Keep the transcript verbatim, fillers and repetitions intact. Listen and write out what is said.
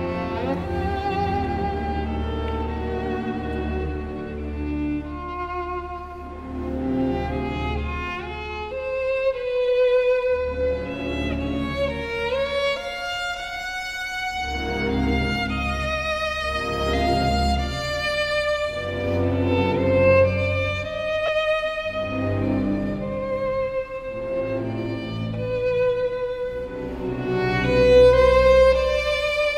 (no speech)